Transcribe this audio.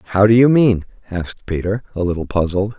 "How do you mean?" asked Peter, a little puzzled.